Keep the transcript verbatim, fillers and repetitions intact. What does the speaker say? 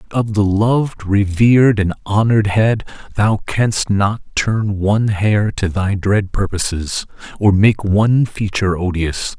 of the loved, revered, and honored head, thou canst not turn one hair to thy dread purposes, or make one feature odious.